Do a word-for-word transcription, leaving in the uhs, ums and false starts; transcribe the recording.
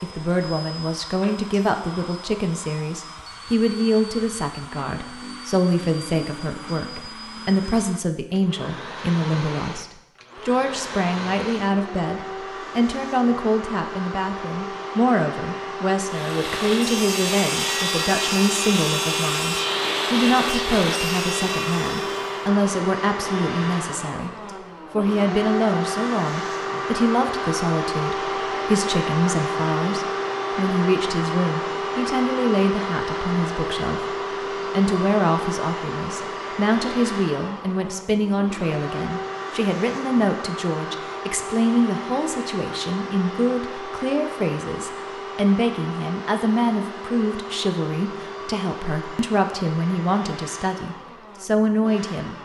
If the bird woman was going to give up the little chicken series, he would yield to the second card, solely for the sake of her work, and the presence of the angel in the Limberlost. George sprang lightly out of bed and turned on the cold tap in the bathroom. Moreover, Wessner would cling to his revenge with the Dutchman's singleness of mind. He did not propose to have a second man, unless it were absolutely necessary, for he had been alone so long that he loved the solitude, his chickens and flowers. When he reached his room, he tenderly laid the hat upon his bookshelf, and to wear off his awkwardness, mounted his wheel and went spinning on trail again. She had written a note to George, explaining the whole situation in good, clear phrases, and begging him, as a man of proved chivalry, to help her, interrupt him when he wanted to study. So annoyed him